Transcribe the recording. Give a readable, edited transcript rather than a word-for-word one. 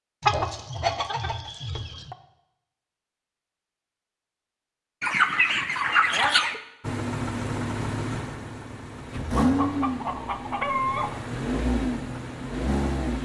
(no speech)